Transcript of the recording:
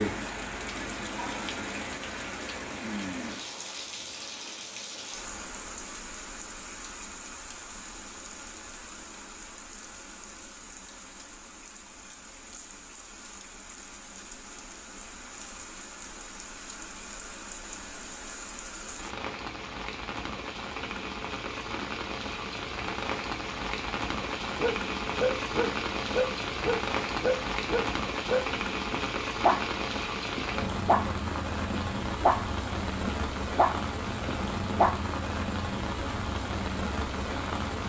(no speech)